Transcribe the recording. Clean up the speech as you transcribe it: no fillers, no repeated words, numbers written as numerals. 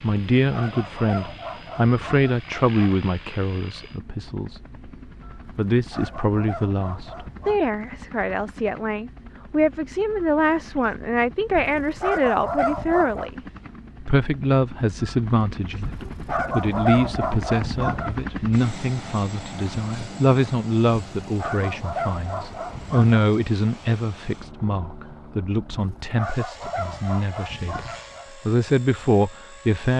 My dear and good friend, I am afraid I trouble you with my querulous epistles, but this is probably the last. There, cried Elsie at length. We have examined the last one, and I think I understand it all pretty thoroughly. Perfect love has this advantage in it, that it leaves the possessor of it nothing farther to desire. Love is not love that alteration finds. Oh no, it is an ever-fixed mark that looks on tempest and is never shaken. As I said before, the affair